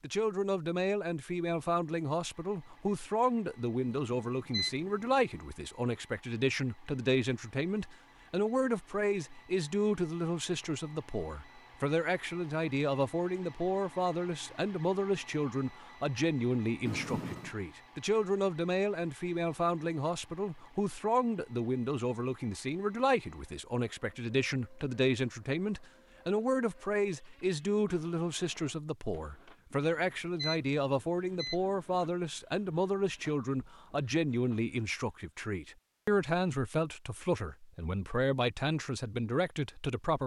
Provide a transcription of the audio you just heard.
The children of the male and female foundling hospital, who thronged the windows overlooking the scene, were delighted with this unexpected addition to the day's entertainment, and a word of praise is due to the Little Sisters of the Poor for their excellent idea of affording the poor, fatherless and motherless children a genuinely instructive treat. The children of the male and female foundling hospital, who thronged the windows overlooking the scene, were delighted with this unexpected addition to the day's entertainment, and a word of praise is due to the Little Sisters of the Poor for their excellent idea of affording the poor, fatherless and motherless children a genuinely instructive treat. Spirit hands were felt to flutter, and when prayer by tantras had been directed to the proper